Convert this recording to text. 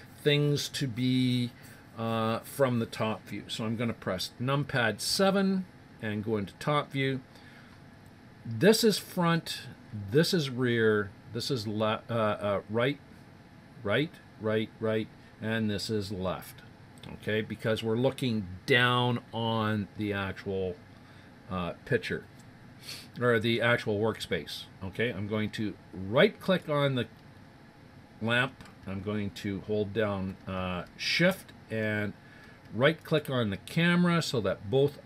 things to be from the top view. So I'm going to press numpad 7 and go into top view. This is front, this is rear, this is right, and this is left. Okay, because we're looking down on the actual picture, or the actual workspace. Okay, I'm going to right-click on the lamp. I'm going to hold down Shift and right-click on the camera so that both